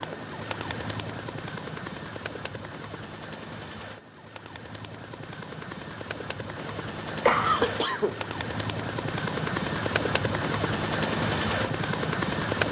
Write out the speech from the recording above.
(no speech)